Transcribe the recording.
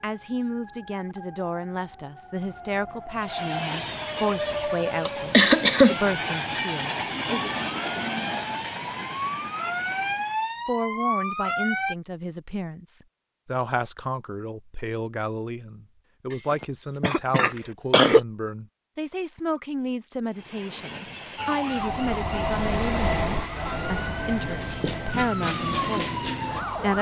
As he moved again to the door and left us, the hysterical passion in him forced its way outward. He burst into tears. Forewarned by instinct of his appearance. "Thou hast conquered, O pale Galilean." It was like his sentimentality to quote Swinburne. They say smoking leads to meditation. I leave you to meditate on Lady Lane. As to interests paramount in the court.